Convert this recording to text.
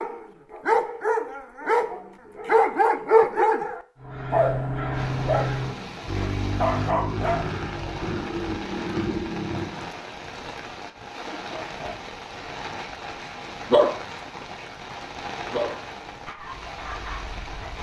(no speech)